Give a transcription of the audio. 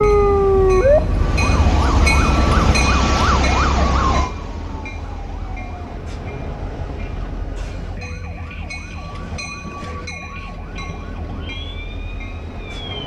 (no speech)